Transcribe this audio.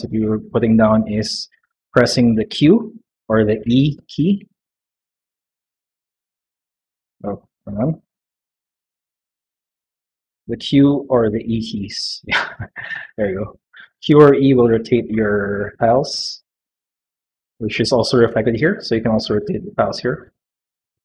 to be putting down is pressing the Q or the E key. Oh, hang on. The Q or the E keys. Yeah, there you go. Q or E will rotate your tiles, which is also reflected here. So you can also rotate the tiles here.